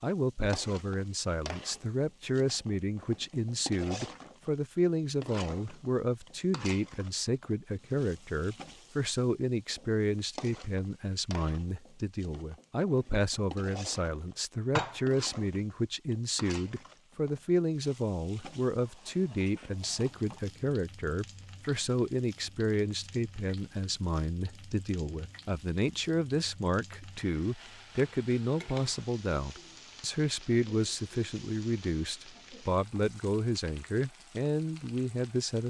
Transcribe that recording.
I will pass over in silence the rapturous meeting which ensued, for the feelings of all were of too deep and sacred a character for so inexperienced a pen as mine to deal with. I will pass over in silence the rapturous meeting which ensued, for the feelings of all were of too deep and sacred a character for so inexperienced a pen as mine to deal with. Of the nature of this mark, too, there could be no possible doubt. As her speed was sufficiently reduced, Bob let go his anchor, and we had to set